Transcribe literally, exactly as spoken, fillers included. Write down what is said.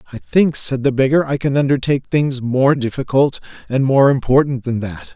"I think," said the beggar, "I can undertake things more difficult and more important than that."